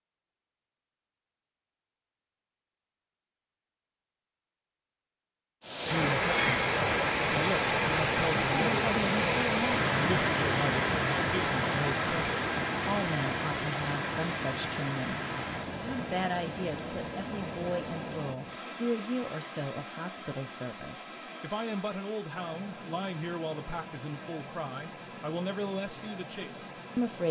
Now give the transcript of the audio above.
All women ought to have some such training. Not a bad idea to put every boy and girl through a year or so of hospital service. If I am but an old hound, lying here while the pack is in full cry, I will nevertheless see the chase. I'm afraid